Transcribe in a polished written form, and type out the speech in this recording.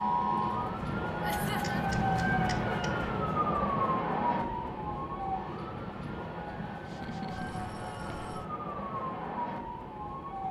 (no speech)